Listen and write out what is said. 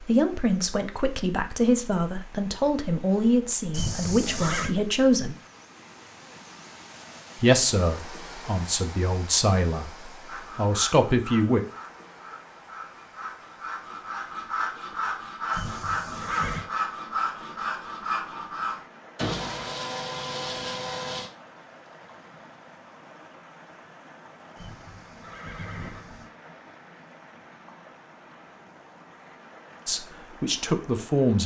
The young prince went quickly back to his father and told him all he had seen and which wife he had chosen. "Yes, sir," answered the old sailor. "I'll stop if you wish." Which took the forms